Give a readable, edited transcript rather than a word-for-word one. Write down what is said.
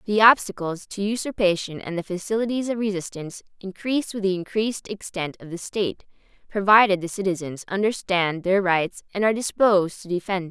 The obstacles to usurpation and the facilities of resistance increase with the increased extent of the state, provided the citizens understand their rights and are disposed to defend